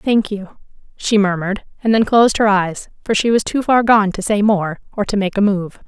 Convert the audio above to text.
"Thank you," she murmured, and then closed her eyes, for she was too far gone to say more or to make a move.